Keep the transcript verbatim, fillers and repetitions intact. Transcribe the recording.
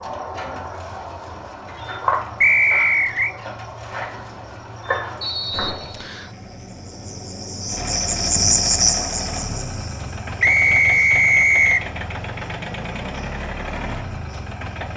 (no speech)